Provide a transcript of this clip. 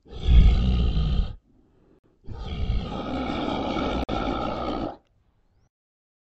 (no speech)